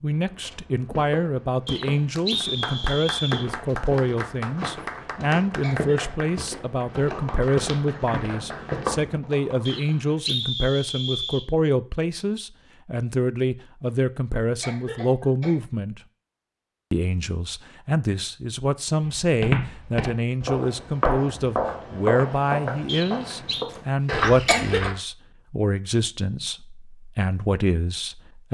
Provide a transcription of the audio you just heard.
We next inquire about the angels in comparison with corporeal things, and, in the first place, about their comparison with bodies, secondly, of the angels in comparison with corporeal places, and thirdly, of their comparison with local movement. The angels, and this is what some say, that an angel is composed of whereby he is, and what is, or existence, and what is.